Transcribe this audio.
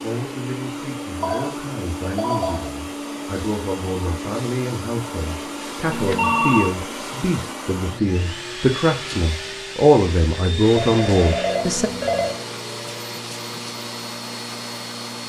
all the living creatures of all kinds I know thee. I brought on board my family and household, cattle, fields, beasts of the field, the craftsmen, all of them I brought on board.